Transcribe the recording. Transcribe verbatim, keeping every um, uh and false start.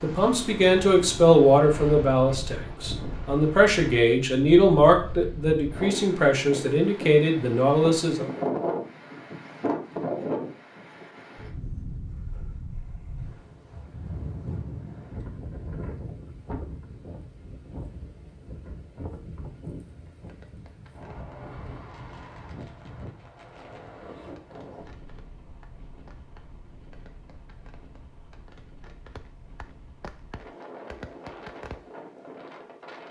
The pumps began to expel water from the ballast tanks. On the pressure gauge, a needle marked the decreasing pressures that indicated the Nautilus's